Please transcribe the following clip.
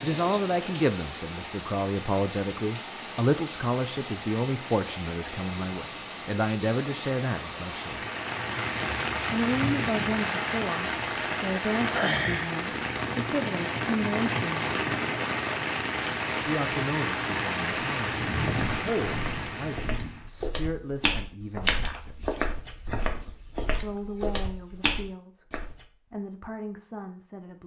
"It is all that I can give them," said Mr. Crawley apologetically. "A little scholarship is the only fortune that has come in my way, and I endeavor to share that with my children." On the room above one of the stores, where a dance was to be held, the fiddlers tuned their instruments. "We ought to know that she's on the whole, lifeless, spiritless, and even captive," rolled away over the fields, and the departing sun set it ablaze.